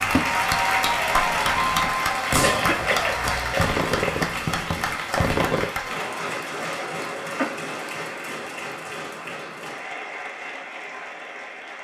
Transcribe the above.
(no speech)